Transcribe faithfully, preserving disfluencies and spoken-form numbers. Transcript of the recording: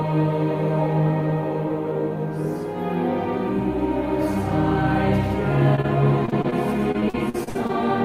(no speech)